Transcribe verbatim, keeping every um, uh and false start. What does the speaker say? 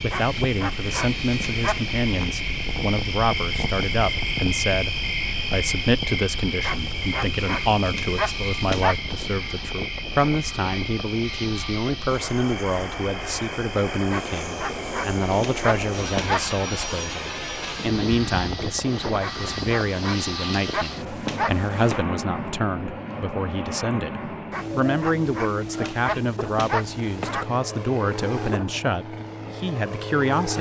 Without waiting for the sentiments of his companions, one of the robbers started up and said, "I submit to this condition, and think it an honor to expose my life to serve the truth." From this time he believed he was the only person in the world who had the secret of opening the cave, and that all the treasure was at his sole disposal. In the meantime Cassim's wife was very uneasy when night came, and her husband was not returned before he descended. Remembering the words the captain of the robbers used to cause the door to open and shut, he had the curiosity